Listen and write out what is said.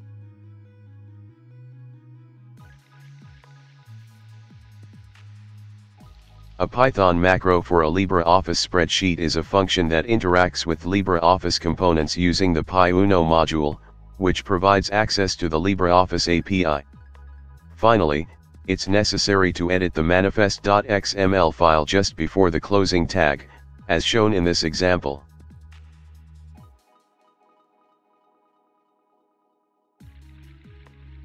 A Python macro for a LibreOffice spreadsheet is a function that interacts with LibreOffice components using the PyUno module, which provides access to the LibreOffice API. Finally, it's necessary to edit the manifest.xml file just before the closing tag, as shown in this example.